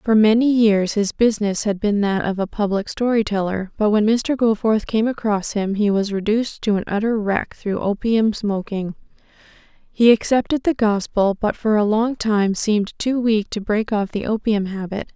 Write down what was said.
For many years, his business had been that of a public storyteller, but when Mr. Goforth came across him, he was reduced to an utter wreck through opium smoking. He accepted the gospel, but for a long time seemed too weak to break off the opium habit.